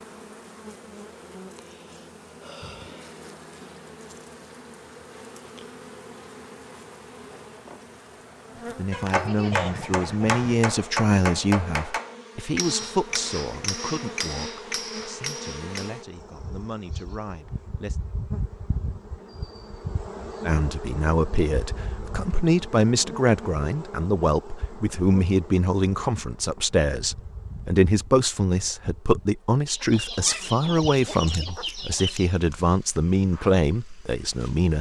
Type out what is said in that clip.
And if I had known him through as many years of trial as you have, if he was footsore and couldn't walk, it seemed to me in the letter he got the money to ride, lest... Bounderby now appeared, accompanied by Mr. Gradgrind and the whelp, with whom he had been holding conference upstairs, and in his boastfulness had put the honest truth as far away from him as if he had advanced the mean claim, there is no meaner,